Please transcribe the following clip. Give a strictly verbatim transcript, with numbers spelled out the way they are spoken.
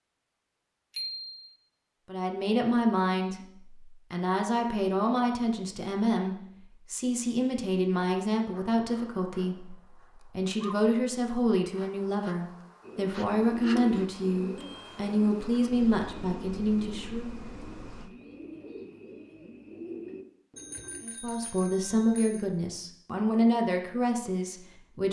But I had made up my mind, and as I paid all my attentions to M M, Cece imitated my example without difficulty, and she devoted herself wholly to her new lover. Therefore I recommend her to you, and you will please me much by continuing to shrew. If possible, the sum of your goodness, on one another, caresses,